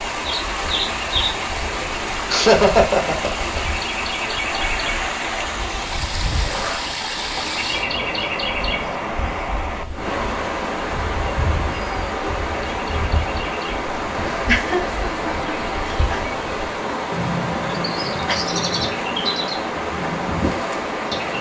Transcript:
(no speech)